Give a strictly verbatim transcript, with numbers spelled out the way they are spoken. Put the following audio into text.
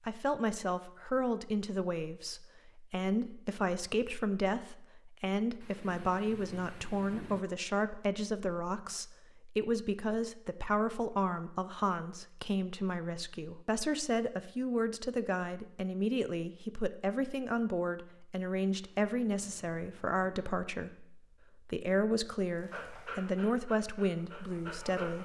I felt myself hurled into the waves, and if I escaped from death, and if my body was not torn over the sharp edges of the rocks, it was because the powerful arm of Hans came to my rescue. Besser said a few words to the guide, and immediately he put everything on board and arranged every necessary for our departure. The air was clear, and the northwest wind blew steadily.